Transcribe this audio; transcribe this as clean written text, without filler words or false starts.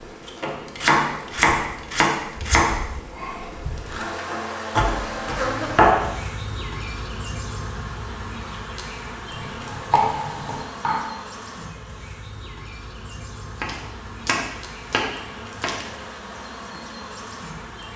(no speech)